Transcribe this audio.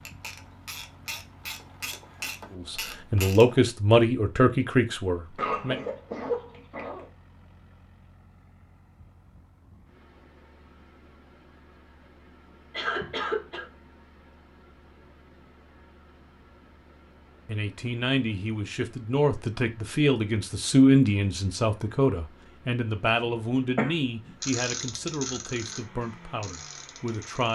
In the Locust, Muddy, or Turkey Creeks were. In 1890, he was shifted north to take the field against the Sioux Indians in South Dakota, and in the Battle of Wounded Knee, he had a considerable taste of burnt powder, with a tribe